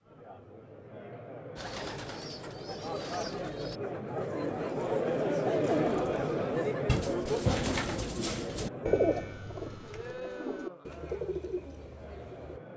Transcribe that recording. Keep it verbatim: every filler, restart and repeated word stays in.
(no speech)